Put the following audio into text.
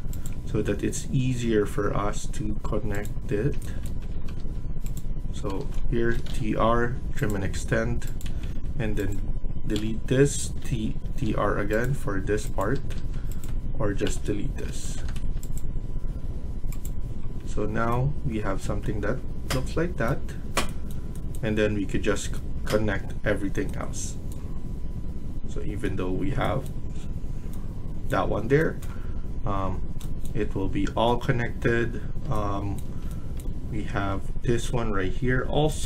so that it's easier for us to connect it. So here TR, trim and extend, and then delete this, TR again for this part, or just delete this. So now we have something that looks like that, and then we could just connect everything else. So even though we have that one there, it will be all connected. We have this one right here also.